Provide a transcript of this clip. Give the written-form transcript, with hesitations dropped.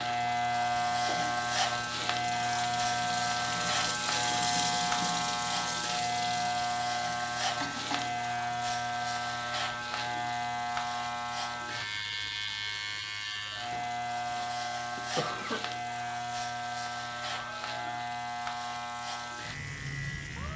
(no speech)